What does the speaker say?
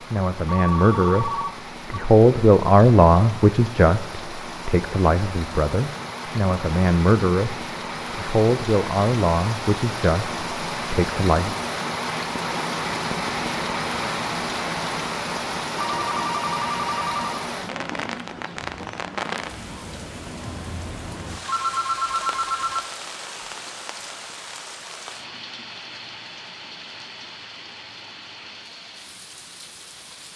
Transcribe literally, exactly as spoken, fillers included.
Now if a man murdereth, behold, will our law, which is just, take the life of his brother? Now if a man murdereth, behold, will our law, which is just, take the life.